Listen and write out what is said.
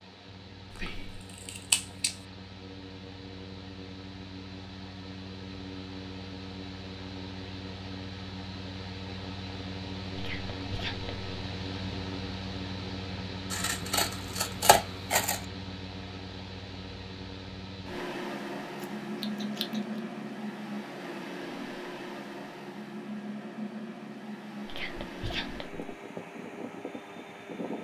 (no speech)